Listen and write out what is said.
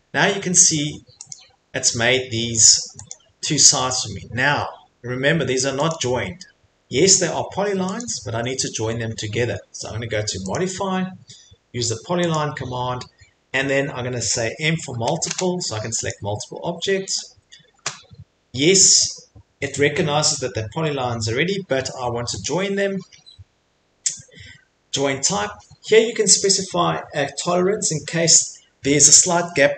Now you can see it's made these two sides for me. Now, remember, these are not joined. Yes, they are polylines, but I need to join them together. So I'm going to go to Modify, use the Polyline command, and then I'm going to say M for multiple, so I can select multiple objects. Yes, it recognizes that they're polylines already, but I want to join them. Join type. Here you can specify a tolerance in case there's a slight gap